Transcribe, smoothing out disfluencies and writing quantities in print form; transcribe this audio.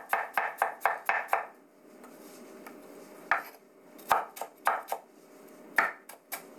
(no speech)